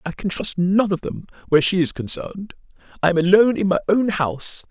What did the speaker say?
I can trust none of them where she is concerned. I am alone in my own house,